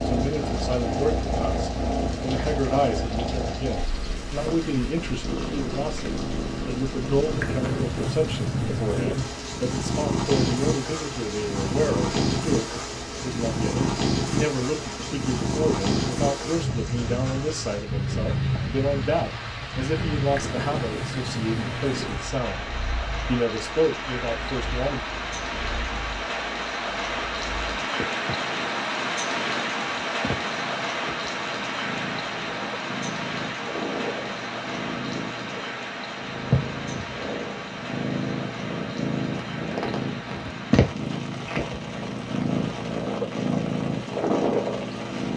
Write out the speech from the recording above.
10 minutes of silent work class, and haggard eyes as we check again, not looking interested in the process, but with a dull mechanical perception beforehand that the spot told the only visitor they were aware of stood was not yet in. He never looked at the figure before him without first looking down on this side of himself, then on that, as if he had lost the habit of associating place with sound. He never spoke without first wanting to.